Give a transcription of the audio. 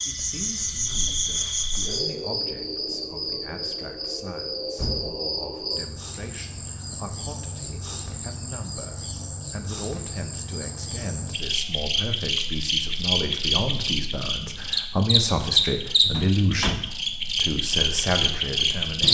It seems to me that the only objects of the abstract science, or of demonstration, are quantity and number, and that all attempts to extend this more perfect species of knowledge beyond these bounds are mere sophistry and illusion to so salutary a determination.